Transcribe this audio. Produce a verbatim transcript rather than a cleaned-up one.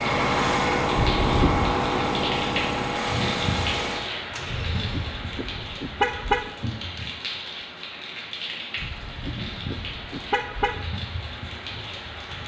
(no speech)